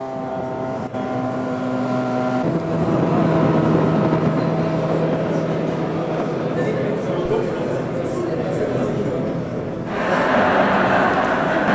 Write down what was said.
(no speech)